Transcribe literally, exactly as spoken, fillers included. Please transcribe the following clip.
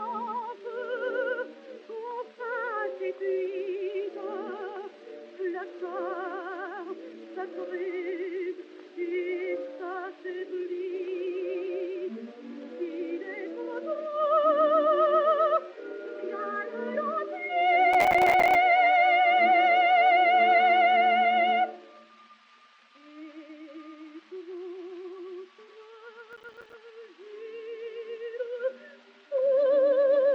(no speech)